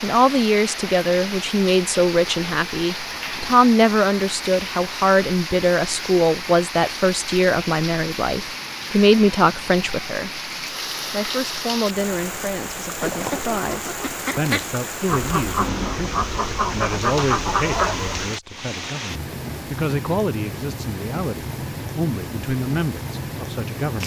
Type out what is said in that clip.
In all the years together which he made so rich and happy, Tom never understood how hard and bitter a school was that first year of my married life. He made me talk French with her. My first formal dinner in France was a pleasant surprise. Venice felt full of ease and nutrition, and that is always the case under an aristocratic government, because equality exists in reality only between the members of such a government.